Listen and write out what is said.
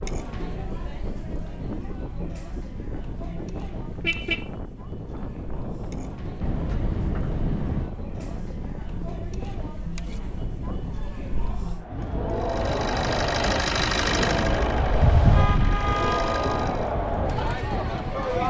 (no speech)